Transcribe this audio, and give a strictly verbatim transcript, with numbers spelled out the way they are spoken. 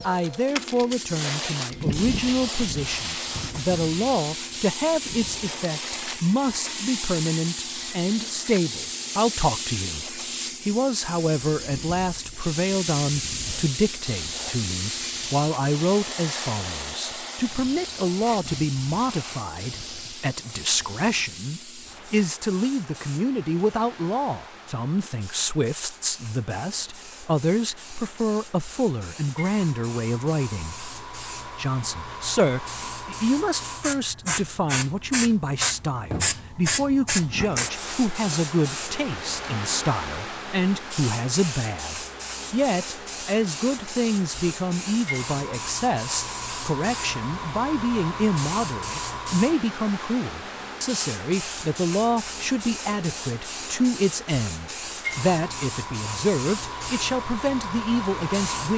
I therefore return to my original position, that a law, to have its effect, must be permanent and stable. I'll talk to you." He was, however, at last prevailed on to dictate to me, while I wrote as follows: "To permit a law to be modified at discretion is to leave the community without law. Some think Swift's the best, others prefer a fuller and grander way of writing." Johnson: "Sir, you must first define what you mean by style, before you can judge who has a good taste in style, and who has a bad. Yet, as good things become evil by excess, correction, by being immoderate, may become cruel. Necessary that the law should be adequate to its end, that, if it be observed, it shall prevent the evil against which